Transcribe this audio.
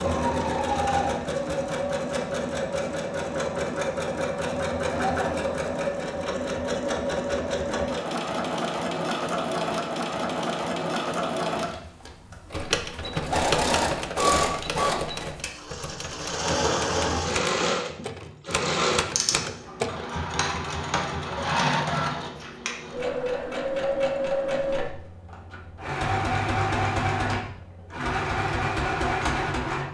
(no speech)